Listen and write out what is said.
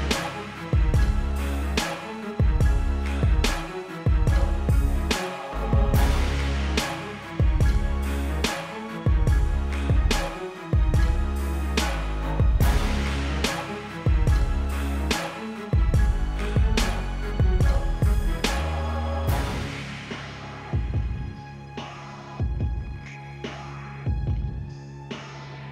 (no speech)